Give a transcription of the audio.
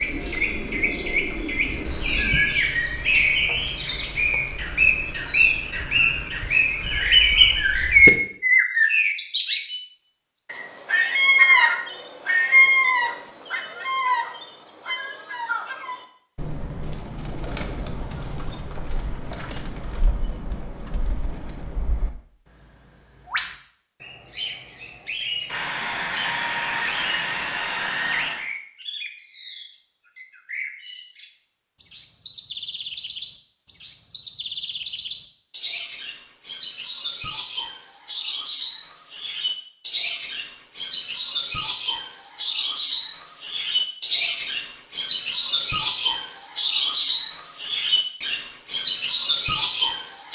(no speech)